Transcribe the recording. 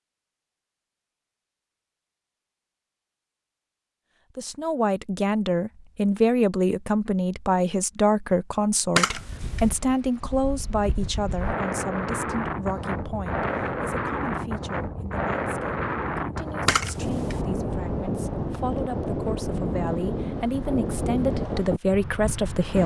The snow-white gander, invariably accompanied by his darker consort, and standing close by each other on some distant rocky point, is a common feature in the landscape. A continuous stream of these fragments followed up the course of a valley and even extended to the very crest of the hill.